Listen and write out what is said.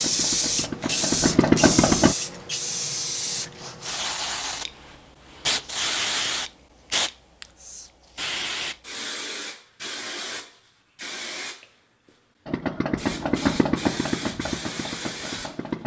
(no speech)